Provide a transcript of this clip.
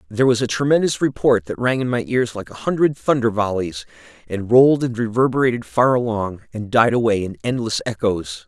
There was a tremendous report that rang in my ears like 100 thunder volleys, and rolled and reverberated far along, and died away in endless echoes.